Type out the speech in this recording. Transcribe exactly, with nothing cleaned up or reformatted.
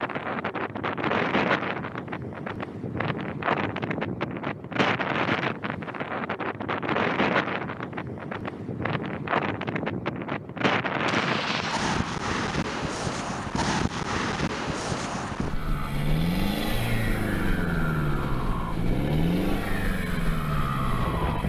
(no speech)